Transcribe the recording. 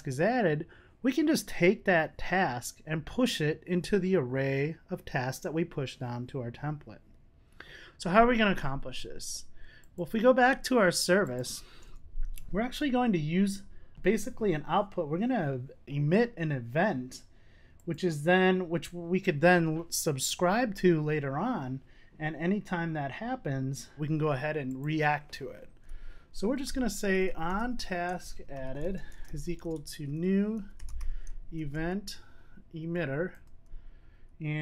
is added, we can just take that task and push it into the array of tasks that we pushed down to our template. So how are we going to accomplish this? Well, if we go back to our service, we're actually going to use basically an output. We're going to emit an event, which we could then subscribe to later on, and anytime that happens, we can go ahead and react to it. So we're just going to say on task added is equal to new event emitter,